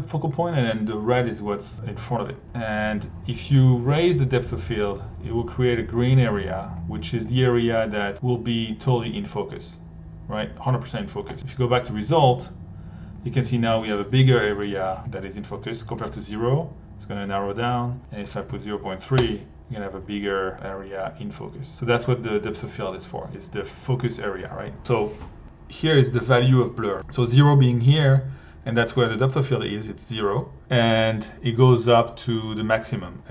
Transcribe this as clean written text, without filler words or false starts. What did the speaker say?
focal point, and then the red is what's in front of it. And if you raise the depth of field, it will create a green area, which is the area that will be totally in focus, right? 100% in focus. If you go back to result, you can see now we have a bigger area that is in focus compared to 0. It's going to narrow down, and if I put 0.3, you're going to have a bigger area in focus. So that's what the depth of field is for. It's the focus area, right? So here is the value of blur. So 0 being here, and that's where the depth of field is, it's 0. And it goes up to the maximum